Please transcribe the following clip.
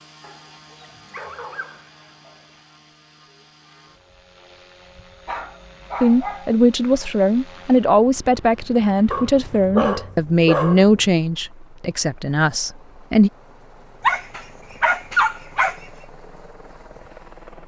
At which it was thrown, and it always sped back to the hand which had thrown it. Have made no change, except in us. And